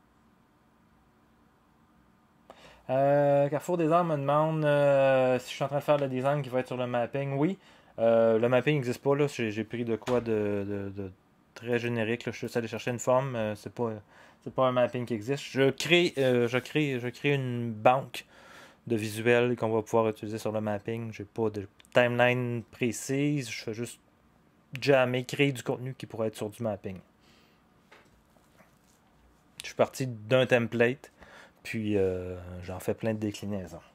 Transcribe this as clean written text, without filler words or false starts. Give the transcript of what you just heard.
Carrefour des Arts me demande si je suis en train de faire le design qui va être sur le mapping. Oui, le mapping n'existe pas. J'ai pris de quoi de très générique. Là. Je suis juste allé chercher une forme. C'est pas un mapping qui existe. Je crée une banque de visuels qu'on va pouvoir utiliser sur le mapping. J'ai pas de timeline précise. Je fais juste jammer, créer du contenu qui pourrait être sur du mapping. Je suis parti d'un template. Puis j'en fais plein de déclinaisons.